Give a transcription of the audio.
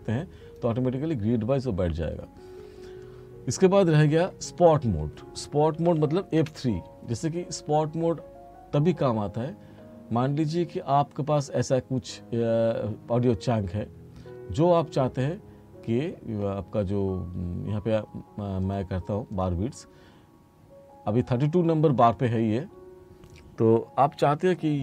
रखते हैं तो ऑटोमेटिकली ग्रिड वाइज वो बैठ जाएगा। इसके बाद रह गया स्पॉट मोड। स्पॉट मोड मतलब F3। जैसे कि स्पॉट मोड तभी काम आता है, मान लीजिए कि आपके पास ऐसा कुछ ऑडियो चंक है जो आप चाहते हैं कि आपका जो यहाँ पे मैं करता हूँ बार बीट्स, अभी 32 नंबर बार पे है ये, तो आप चाहते हैं कि